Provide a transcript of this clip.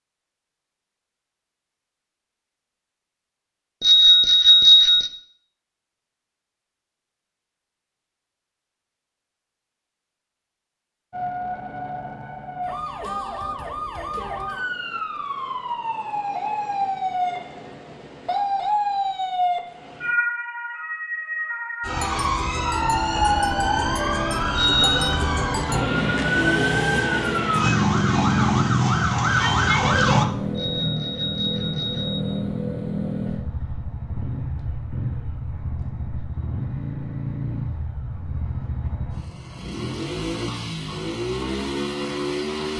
(no speech)